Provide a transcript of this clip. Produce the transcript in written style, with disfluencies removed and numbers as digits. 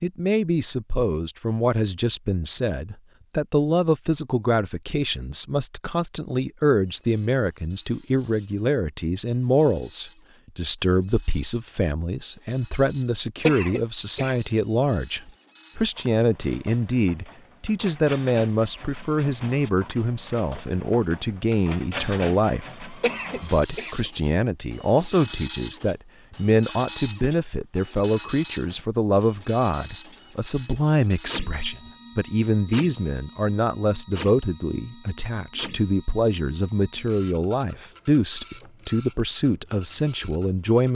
It may be supposed from what has just been said that the love of physical gratifications must constantly urge the Americans to irregularities in morals, disturb the peace of families, and threaten the security of society at large. Christianity, indeed, teaches that a man must prefer his neighbor to himself in order to gain eternal life. But Christianity also teaches that men ought to benefit their fellow creatures for the love of God, a sublime expression. But even these men are not less devotedly attached to the pleasures of material life, reduced to the pursuit of sensual enjoyment.